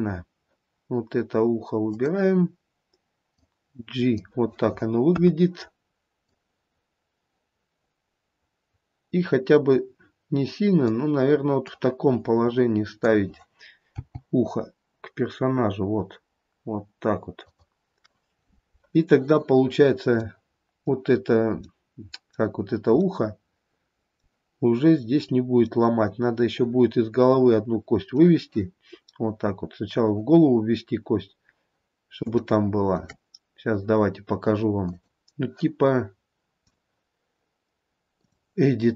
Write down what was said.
Вот это ухо убираем. G. Вот так оно выглядит. И хотя бы не сильно, но, наверное, вот в таком положении ставить ухо к персонажу. Вот так вот. И тогда получается вот это, как вот это ухо, уже здесь не будет ломать. Надо еще будет из головы одну кость вывести. Вот так вот. Сначала в голову ввести кость, чтобы там была. Сейчас давайте покажу вам. Ну типа Edit